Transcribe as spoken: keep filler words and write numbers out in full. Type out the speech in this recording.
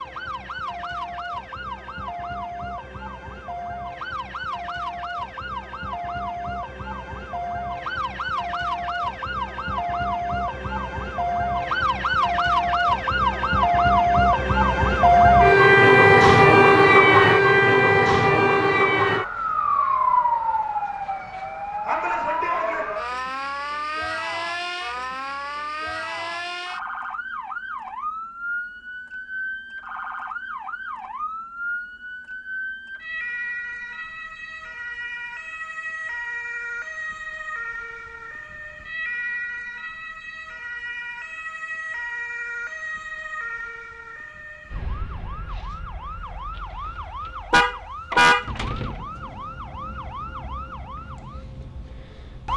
(no speech)